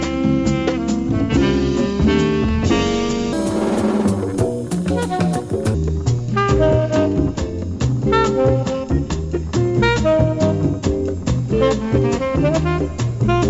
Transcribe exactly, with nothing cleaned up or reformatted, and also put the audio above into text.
(no speech)